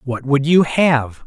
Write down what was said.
What would you have?